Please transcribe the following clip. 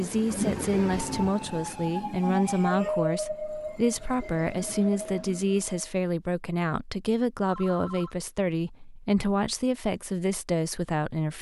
Z sets in less tumultuously and runs a mild course, it is proper, as soon as the disease has fairly broken out, to give a globule of Apis 30 and to watch the effects of this dose without interference.